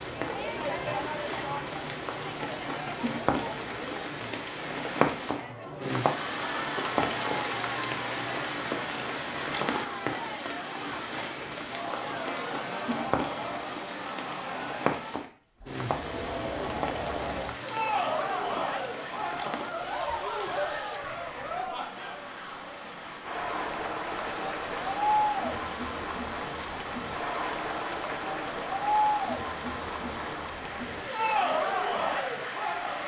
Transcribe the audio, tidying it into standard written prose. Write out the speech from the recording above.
(no speech)